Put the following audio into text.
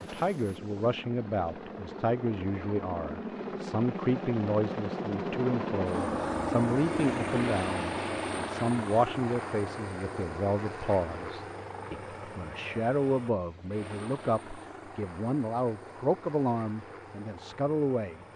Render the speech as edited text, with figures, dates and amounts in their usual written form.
Tigers were rushing about, as tigers usually are, some creeping noiselessly to and fro, some leaping up and down, some washing their faces with their velvet paws. But a shadow above made her look up, give one loud croak of alarm, and then scuttle away.